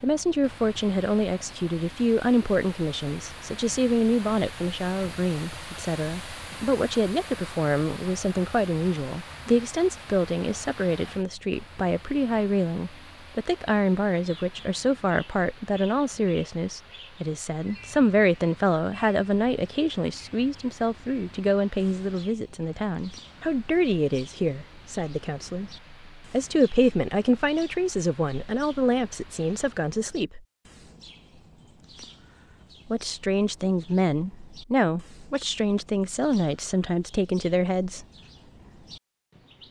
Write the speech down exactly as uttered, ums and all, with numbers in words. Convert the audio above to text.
The Messenger of Fortune had only executed a few unimportant commissions, such as saving a new bonnet from a shower of rain, et cetera. But what she had yet to perform was something quite unusual. The extensive building is separated from the street by a pretty high railing, the thick iron bars of which are so far apart that in all seriousness, it is said, some very thin fellow had of a night occasionally squeezed himself through to go and pay his little visits in the town. "How dirty it is here," sighed the councillor. "As to a pavement, I can find no traces of one, and all the lamps, it seems, have gone to sleep." What strange things men, no, what strange things Selenites sometimes take into their heads.